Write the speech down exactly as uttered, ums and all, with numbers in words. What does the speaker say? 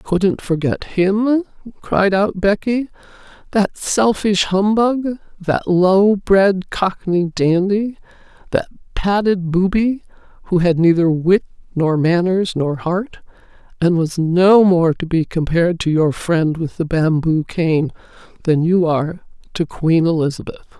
"Couldn't forget him?" cried out Becky. "That selfish humbug? That low-bred cockney dandy? That padded booby who had neither wit nor manners nor heart, and was no more to be compared to your friend with the bamboo cane than you are to Queen Elizabeth."